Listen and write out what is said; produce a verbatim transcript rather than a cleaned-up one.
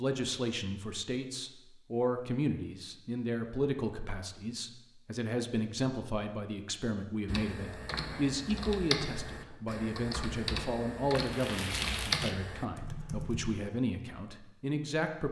legislation for states or communities in their political capacities, as it has been exemplified by the experiment we have made of it, is equally attested by the events which have befallen all other governments of the Confederate kind, of which we have any account, in exact proportion